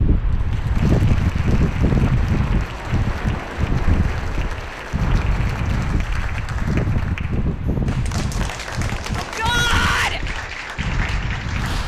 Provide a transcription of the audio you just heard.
(no speech)